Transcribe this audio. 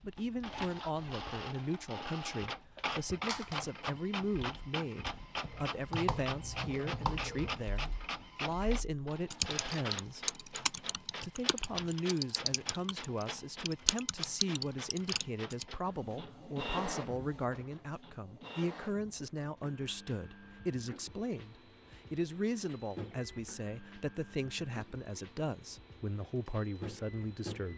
But even for an onlooker in a neutral country, the significance of every move made, of every advance here and retreat there, lies in what it portends. To think upon the news as it comes to us is to attempt to see what is indicated as probable or possible regarding an outcome. The occurrence is now understood. It is explained. It is reasonable, as we say, that the thing should happen as it does. When the whole party were suddenly disturbed